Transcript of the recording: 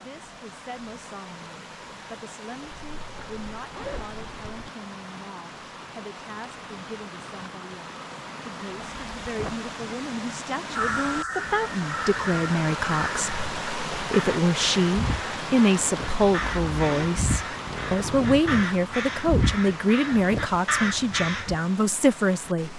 This was said most solemnly, but the solemnity would not have bothered Helen Cameron at all had the task been given to somebody else. The ghost of the very beautiful woman whose statue adorns the fountain, declared Mary Cox. If it were she, in a sepulchral voice. Others were waiting here for the coach, and they greeted Mary Cox when she jumped down vociferously.